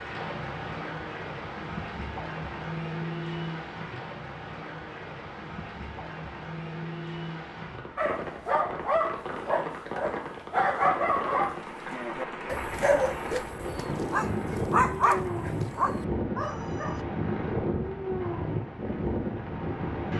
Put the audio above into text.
(no speech)